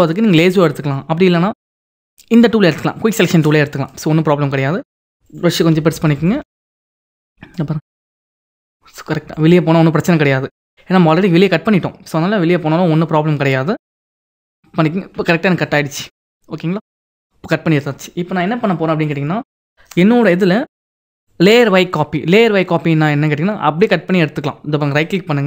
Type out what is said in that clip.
அதுக்கு நீங்கள் லேஸோ எடுத்துக்கலாம். அப்படி இல்லைனா இந்த டூலை எடுத்துக்கலாம், குயிக் செலெக்ஷன் டூலே எடுத்துக்கலாம். ஸோ ஒன்றும் ப்ராப்ளம் கிடையாது. ப்ரஷ்ஷை கொஞ்சம் பெருசு பண்ணிக்கோங்க. அப்புறம் ஸோ கரெக்டாக வெளியே போனால் ஒன்றும் பிரச்சனை கிடையாது. ஏன்னா நம்ம ஆல்ரெடி வெளியே கட் பண்ணிட்டோம். ஸோ அதனால் வெளியே போனாலும் ஒன்றும் ப்ராப்ளம் கிடையாது. பண்ணிக்கோங்க. இப்போ கரெக்டாக எனக்கு கட் ஆகிடுச்சு. ஓகேங்களா? இப்போ கட் பண்ணி எடுத்தாச்சு. இப்போ நான் என்ன பண்ண போகிறேன் அப்படின்னு கேட்டிங்கன்னா, என்னோடய இதில் லேயர் வை காப்பி என்ன கேட்டிங்கன்னா அப்படியே கட் பண்ணி எடுத்துக்கலாம். இந்த ரைட் கிளிக் பண்ணுங்கள்.